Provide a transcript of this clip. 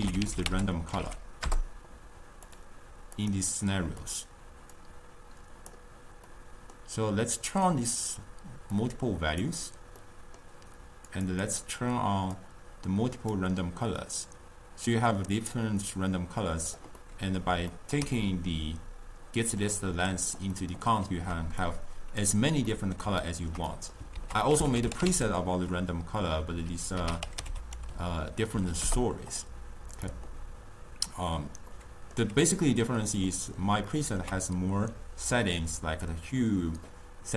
use the random color in these scenarios. So let's turn on these multiple values, and let's turn on the multiple random colors. So you have different random colors, and by taking the getList length into the count, you can have as many different colors as you want. I also made a preset about the random color, but these are different stories. Okay. The basically difference is my preset has more settings like the hue